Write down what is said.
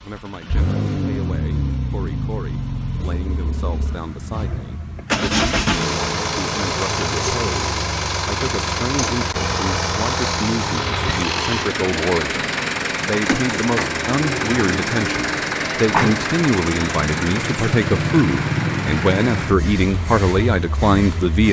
Whenever my gentle stay away, Cory Cory, laying themselves down beside me, interrupted their pose, I took a strange interest in the slightest movements of the eccentric old warrior. They paid the most unwearied attention. They continually invited me to partake of food, and when, after eating heartily, I declined the viands